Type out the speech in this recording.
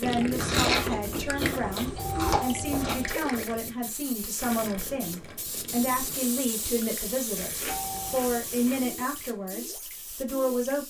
Then the small head turned around and seemed to be telling what it had seen to someone within, and asking leave to admit the visitor, for a minute afterwards the door was opened